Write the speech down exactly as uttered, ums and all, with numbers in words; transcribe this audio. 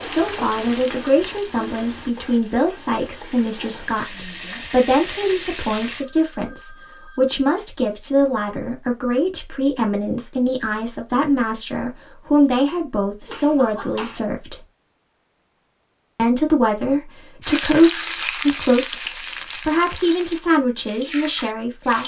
So far, there was a great resemblance between Bill Sikes and Mister Scott, but then came the points of difference, which must give to the latter a great preeminence in the eyes of that master whom they had both so worthily served. And to the weather, to coats and cloaks, perhaps even to sandwiches and the sherry flask